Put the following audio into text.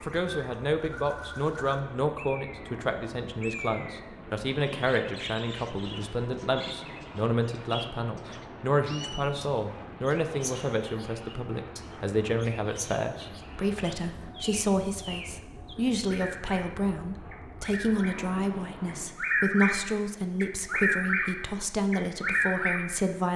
Fregoso had no big box, nor drum, nor cornet to attract the attention of his clients, not even a carriage of shining copper with resplendent lamps and ornamented glass panels, nor a huge parasol, nor anything whatever to impress the public, as they generally have at fairs. Brief later, she saw his face, usually of pale brown, taking on a dry whiteness. With nostrils and lips quivering, he tossed down the letter before her and said violently,